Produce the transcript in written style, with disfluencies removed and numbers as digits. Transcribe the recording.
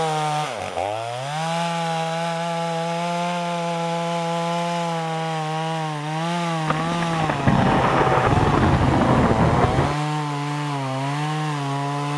(no speech)